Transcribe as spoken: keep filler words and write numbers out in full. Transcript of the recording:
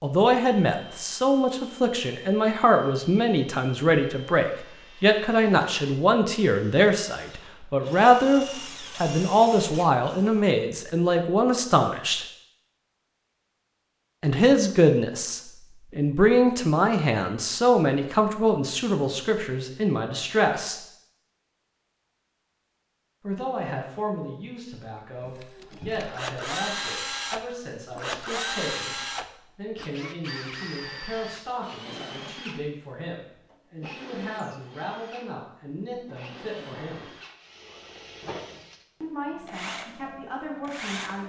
Although I had met with so much affliction, and my heart was many times ready to break, yet could I not shed one tear in their sight, but rather had been all this while in amaze, and like one astonished. And his goodness, in bringing to my hand so many comfortable and suitable scriptures in my distress. For though I had formerly used tobacco, yet I had lacked it ever since I was first taken. Then came an Indian to me with a pair of stockings that were too big for him, and he would have me ravel them out and knit them fit for him. In my sense, he kept the other workmen out of